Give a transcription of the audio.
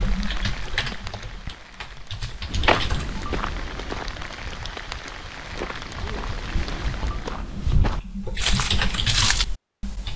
(no speech)